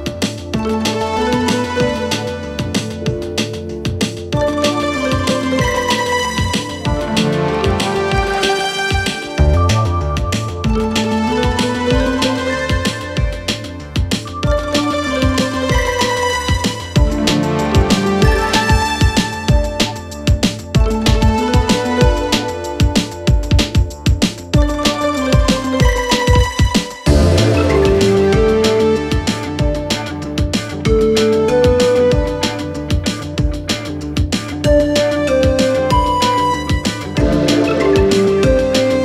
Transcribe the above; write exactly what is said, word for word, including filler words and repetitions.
(no speech)